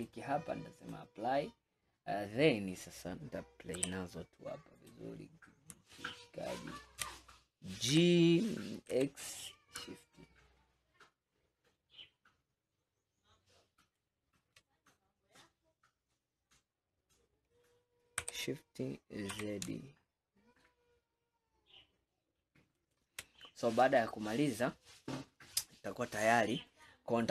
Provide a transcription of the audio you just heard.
Kliki hapa nitasema apply. Then sasa nita play nazo tu hapa vizuri. Shikaji GX shift. Shift Z. So baada ya kumaliza itakuwa tayari kwa